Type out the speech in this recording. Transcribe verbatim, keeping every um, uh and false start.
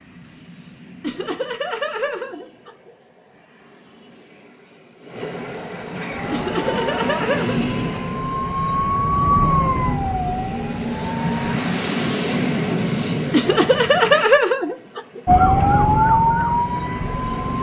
(no speech)